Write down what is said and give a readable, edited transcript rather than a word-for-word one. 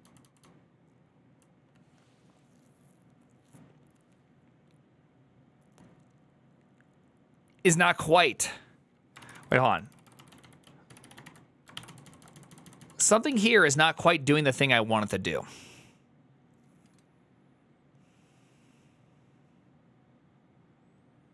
is not quite. Wait, hold on. Something here is not quite doing the thing I want it to do.